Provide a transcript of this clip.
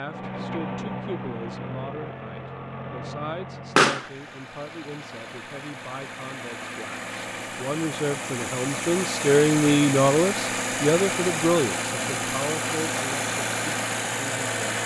aft stood 2 cupolas of moderate height, with sides slanting and partly inset with heavy biconvex glass. One reserved for the helmsman steering the Nautilus, the other for the brilliance of the powerful electric